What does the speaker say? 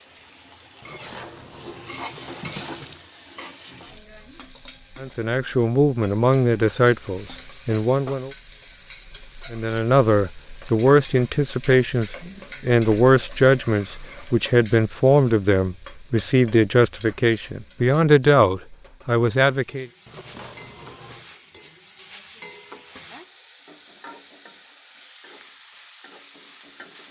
An actual movement among the disciples, and one went over, and then another. The worst anticipations and the worst judgments which had been formed of them received their justification. Beyond a doubt, I was advocating